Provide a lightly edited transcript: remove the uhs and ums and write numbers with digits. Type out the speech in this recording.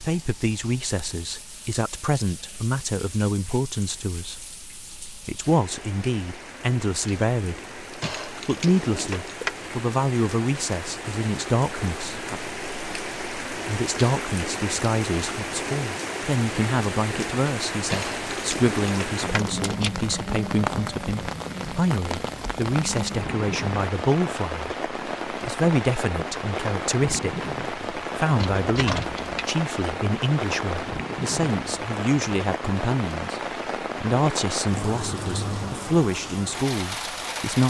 The shape of these recesses is at present a matter of no importance to us. It was, indeed, endlessly varied, but needlessly, for the value of a recess is in its darkness, and its darkness disguises what's for. Then you can have a blanket verse, he said, scribbling with his pencil on a piece of paper in front of him. Finally, the recess decoration by the bullflower is very definite and characteristic, found, I believe, chiefly in English work. The saints have usually had companions, and artists and philosophers have flourished in schools. It's not